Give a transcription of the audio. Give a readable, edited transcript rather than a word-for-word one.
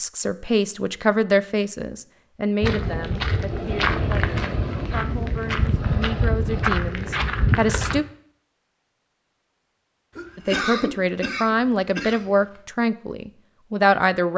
masks or paste which covered their faces, and made of them appear like charcoal burners, Negroes, or demons, had a stupid that they perpetrated a crime like a bit of work tranquilly, without either